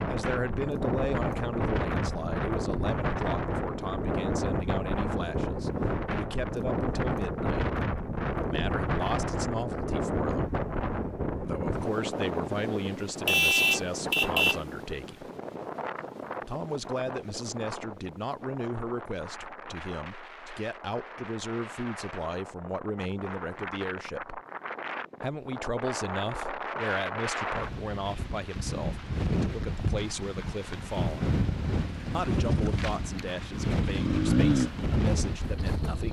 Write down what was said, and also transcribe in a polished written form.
As there had been a delay on account of the landslide, it was 11 o'clock before Tom began sending out any flashes, and he kept it up until midnight. The matter had lost its novelty for them, though of course they were vitally interested in the success of Tom's undertaking. Tom was glad that Mrs. Nestor did not renew her request to him to get out the reserve food supply from what remained in the wreck of the airship. "Haven't we troubles enough?" Whereat Mr. Parker went off by himself to look at the place where the cliff had fallen. Not a jumble of dots and dashes conveying through space a message that meant nothing.